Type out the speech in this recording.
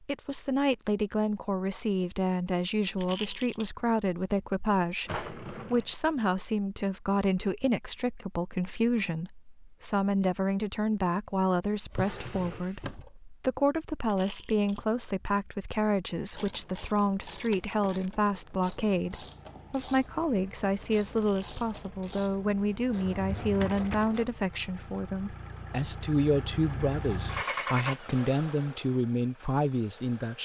It was the night Lady Glencore received, and, as usual, the street was crowded with equipages, which somehow seemed to have got into inextricable confusion, some endeavoring to turn back, while others pressed forward, the court of the palace being closely packed with carriages which the thronged street held in fast blockade. Of my colleagues I see as little as possible, though when we do meet I feel an unbounded affection for them. As to your 2 brothers, I have condemned them to remain 5 years in that